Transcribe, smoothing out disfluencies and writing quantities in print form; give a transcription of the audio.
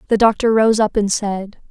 The doctor rose up and said,